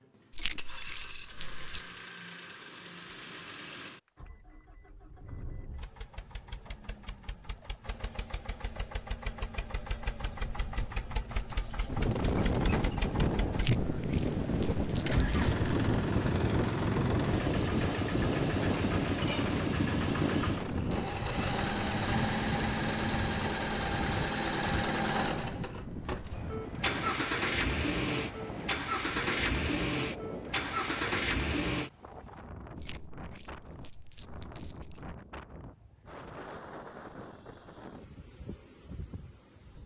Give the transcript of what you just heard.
(no speech)